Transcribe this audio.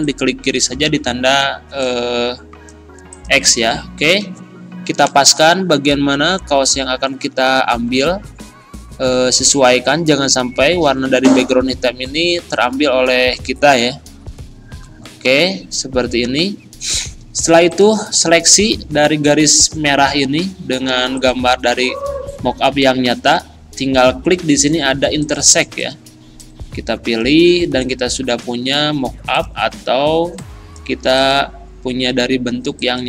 diklik kiri saja di tanda X ya. Oke, kita paskan bagian mana kaos yang akan kita ambil. Sesuaikan, jangan sampai warna dari background hitam ini terambil oleh kita ya. Oke, seperti ini. Setelah itu seleksi dari garis merah ini dengan gambar dari mockup yang nyata. Tinggal klik di sini ada intersect ya. Kita pilih dan kita sudah punya mockup atau kita punya dari bentuk yang